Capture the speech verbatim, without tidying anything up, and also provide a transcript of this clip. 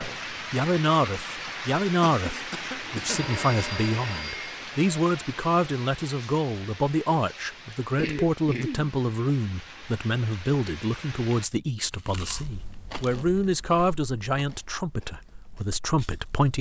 Yarinareth, Yarinareth, which signifieth beyond. These words be carved in letters of gold upon the arch of the great portal of the temple of Rune that men have builded, looking towards the east upon the sea, where Rune is carved as a giant trumpeter, with his trumpet pointing